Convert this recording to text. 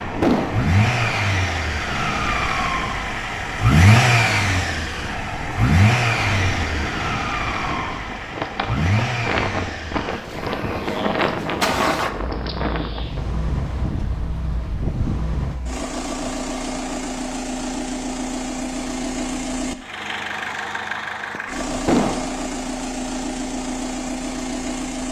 (no speech)